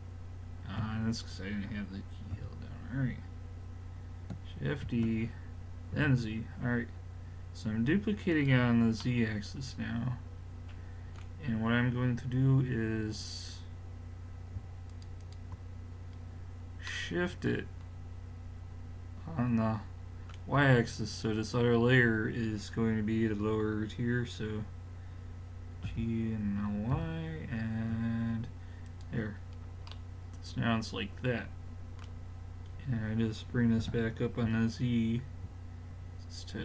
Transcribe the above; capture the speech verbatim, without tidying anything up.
Uh, that's because I didn't have the key held down. Alright. Shift E, then Z. Alright. So I'm duplicating on the Z axis now. And what I'm going to do is shift it on the Y axis, so this other layer is going to be the lower tier, so G and now Y, and there. So now it's like that. And I just bring this back up on the Z. Let's try